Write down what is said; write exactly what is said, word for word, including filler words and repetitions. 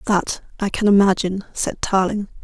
"That I can imagine," said Tarling.